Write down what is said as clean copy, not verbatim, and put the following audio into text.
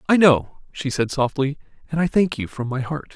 "I know," she said softly, "and I thank you from my heart."